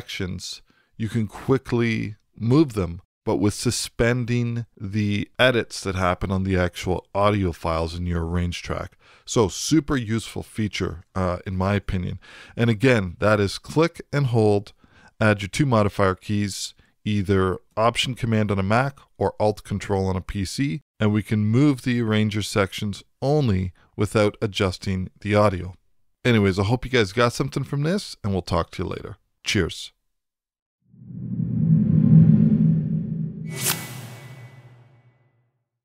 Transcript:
actions, you can quickly move them. But with suspending the edits that happen on the actual audio files in your arrange track. So super useful feature in my opinion. And again, that is click and hold, add your 2 modifier keys, either Option Command on a Mac or Alt Control on a PC, and we can move the arranger sections only without adjusting the audio. Anyways, I hope you guys got something from this, and we'll talk to you later. Cheers.